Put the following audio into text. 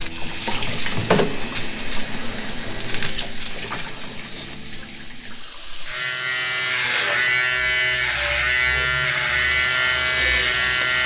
(no speech)